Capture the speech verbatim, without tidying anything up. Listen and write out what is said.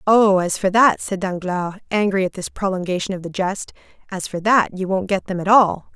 "Oh, as for that," said Danglars, angry at this prolongation of the jest, "as for that, you won't get them at all.